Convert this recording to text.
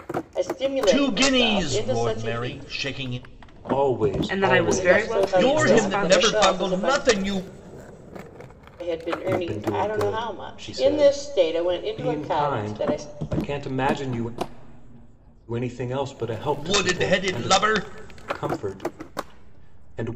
2 guineas, Lord Mary, shaking it. Always. And that I was very well pleased. You're him that never bungled nothing, you... I had been earning I don't know how much. In this state, I went into a cottage that I can't imagine you do anything else but a help. Wooded-headed lover. Comfort.